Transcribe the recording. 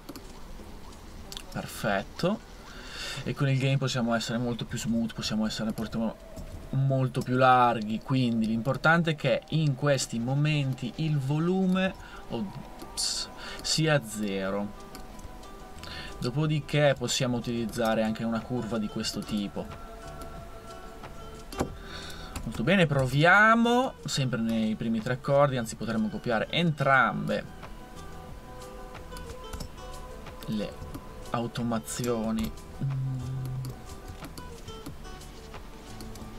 Perfetto. E con il game possiamo essere molto più smooth, possiamo essere molto più larghi, quindi l'importante è che in questi momenti il volume sia 0. Dopodiché possiamo utilizzare anche una curva di questo tipo. Molto bene, proviamo sempre nei primi 3 accordi, anzi potremmo copiare entrambe le automazioni.